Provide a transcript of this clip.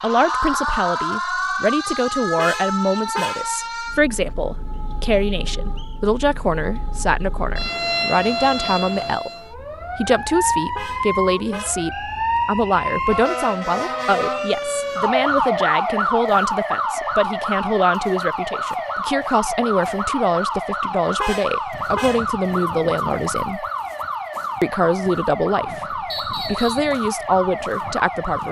a large principality ready to go to war at a moment's notice. For example, Carrie Nation. Little Jack Horner sat in a corner, riding downtown on the L. He jumped to his feet, gave a lady his seat. I'm a liar, but don't it sound well? Oh, yes, the man with a jag can hold on to the fence, but he can't hold on to his reputation. The cure costs anywhere from $2 to $50 per day, according to the mood the landlord is in. Streetcars lead a double life, because they are used all winter to act the part of